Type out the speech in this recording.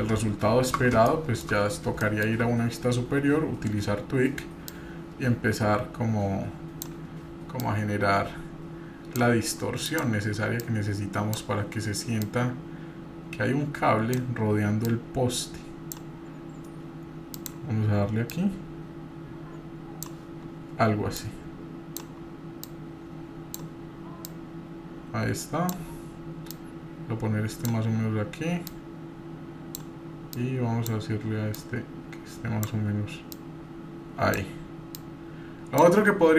el resultado esperado, pues ya tocaría ir a una vista superior, utilizar Tweak y empezar como a generar la distorsión necesaria que necesitamos para que se sienta que hay un cable rodeando el poste. Vamos a darle aquí algo así. Ahí está. Voy a poner este más o menos aquí y vamos a hacerle a este que esté más o menos ahí. Lo otro que podría